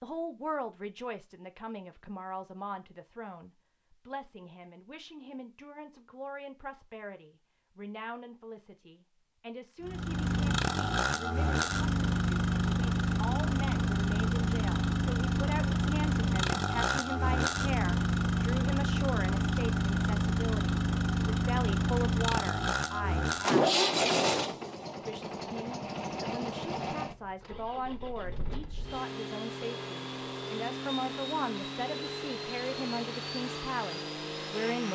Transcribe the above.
The whole world rejoiced in the coming of Kamar al Zaman to the throne, blessing him and wishing him endurance of glory and prosperity, renown and felicity; and as soon as he became king, remitted customs dues and released all men who remained in jail. So he put out his hand to him and catching him by his hair, drew him ashore in a state of insensibility, with belly full of water and eyes ashen. Vicious king, when the ship capsized with all on board, each sought his own safety; and as for Marzawan, the set of the sea carried him unto the king's palace, wherein